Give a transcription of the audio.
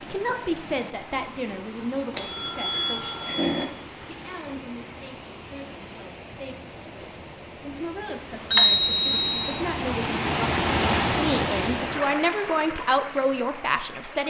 It cannot be said that that dinner was a notable success socially. The Allens and Miss Stacy exerted themselves to save the situation, and Marilla's customary placidity was not noticeably to me, Anne, but you are never going to outgrow your fashion of setting